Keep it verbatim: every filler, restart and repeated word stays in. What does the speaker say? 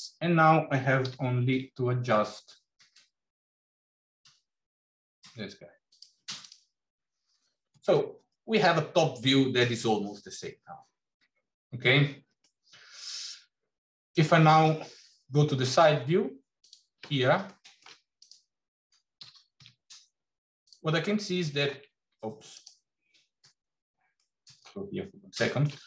And now I have only to adjust this guy. So we have a top view that is almost the same now, okay? If I now go to the side view here, what I can see is that, oops, go here for one second.